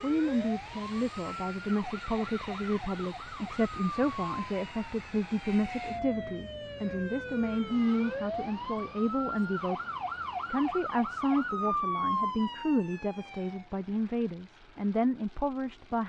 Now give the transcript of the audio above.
Women do little about the domestic politics of the Republic, except insofar as they affected his diplomatic activity, and in this domain he knew how to employ able and devoted. The country outside the waterline had been cruelly devastated by the invaders, and then impoverished by